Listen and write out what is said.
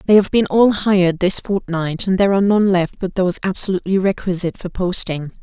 They have been all hired this fortnight and there are none left but those absolutely requisite for posting.